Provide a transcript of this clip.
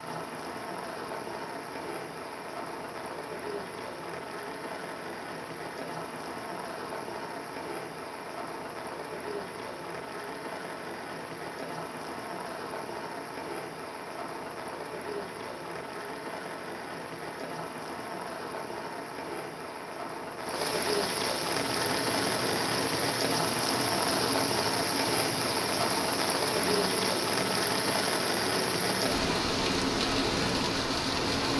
(no speech)